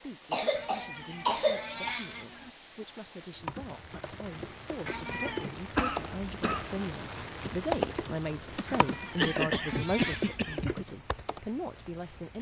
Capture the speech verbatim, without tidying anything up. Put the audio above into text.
speak with expressions of indefinite definiteness, which mathematicians are, at times, forced to put up with in certain algebraic formulae. The date I may say, in regard to the remoteness of its antiquity, cannot be less than